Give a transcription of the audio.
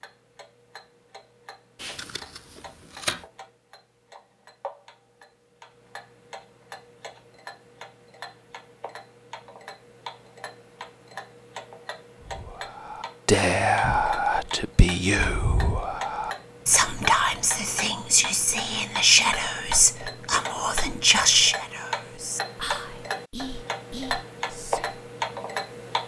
Dare to be you. Sometimes the things you see in the shadows are more than just shadows.